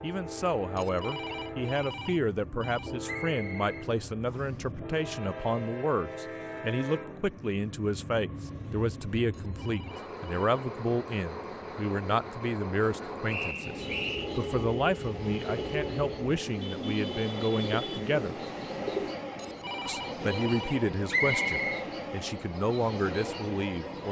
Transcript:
Even so, however, he had a fear that perhaps his friend might place another interpretation upon the words, and he looked quickly into his face. There was to be a complete and irrevocable end. We were not to be the merest acquaintances. But for the life of me, I can't help wishing that we had been going out together. But he repeated his question, and she could no longer disbelieve or